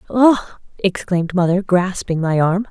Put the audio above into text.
"Oh!" exclaimed Mother, grasping my arm.